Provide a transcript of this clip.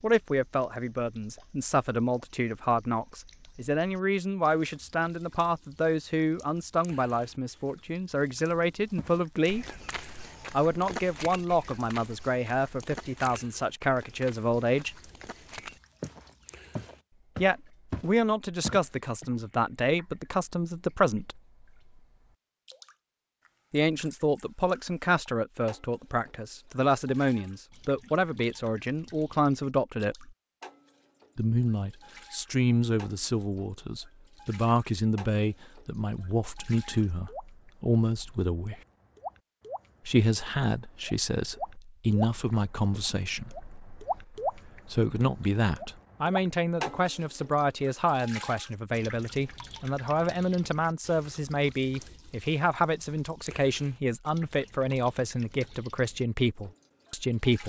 What if we have felt heavy burdens and suffered a multitude of hard knocks? Is there any reason why we should stand in the path of those who, unstung by life's misfortunes, are exhilarated and full of glee? I would not give one lock of my mother's grey hair for 50,000 such caricatures of old age. Yet, we are not to discuss the customs of that day, but the customs of the present. The ancients thought that Pollux and Castor at first taught the practice to the Lacedaemonians, but whatever be its origin, all climes have adopted it. The moonlight streams over the silver waters. The bark is in the bay that might waft me to her, almost with a wish. She has had, she says, enough of my conversation. So it could not be that. I maintain that the question of sobriety is higher than the question of availability, and that however eminent a man's services may be, if he have habits of intoxication, he is unfit for any office in the gift of a Christian people.